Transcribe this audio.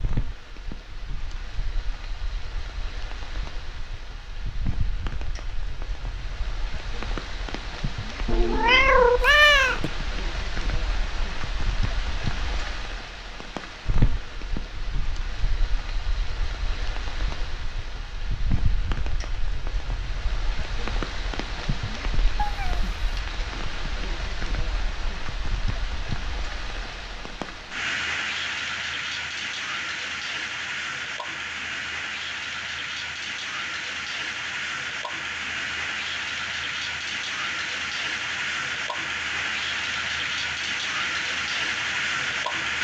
(no speech)